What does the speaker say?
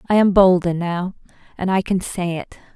I am bolder now, and I can say it.